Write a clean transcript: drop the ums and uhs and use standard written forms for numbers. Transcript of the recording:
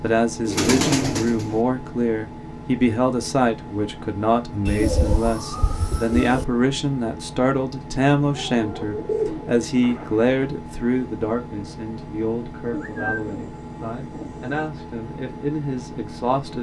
But as his vision grew more clear, he beheld a sight which could not amaze him less than the apparition that startled Tam O'Shanter as he glared through the darkness into the old kirk of Alloway, and asked him if in his exhausted